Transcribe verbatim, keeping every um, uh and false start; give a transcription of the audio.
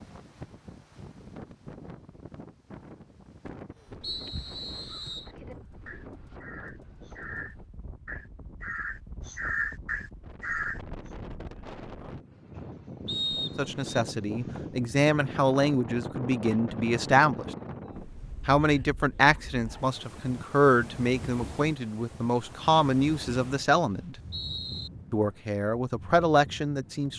Such necessity, examine how languages could begin to be established. How many different accidents must have concurred to make them acquainted with the most common uses of this element? To work here with a predilection that seems